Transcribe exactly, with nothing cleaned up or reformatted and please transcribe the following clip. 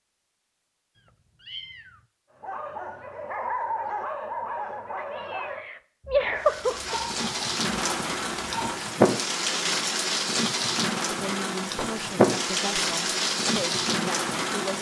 When the portion of the vessel,